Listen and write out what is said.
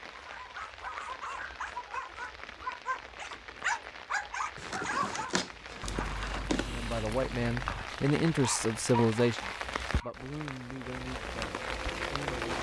By the white man in the interests of civilization. But Balloon knew they needed